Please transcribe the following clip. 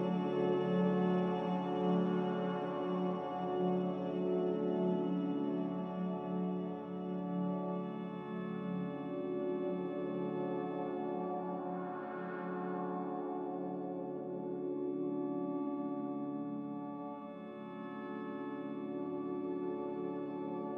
(no speech)